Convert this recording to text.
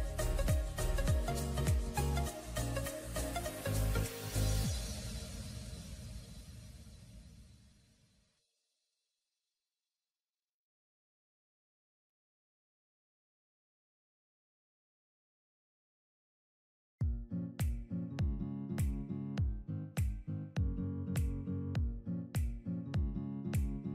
(no speech)